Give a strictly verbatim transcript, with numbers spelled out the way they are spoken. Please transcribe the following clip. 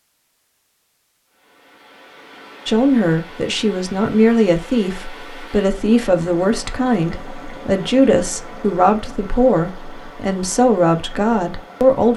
shown her that she was not merely a thief, but a thief of the worst kind, a Judas who robbed the poor, and so robbed God. Poor old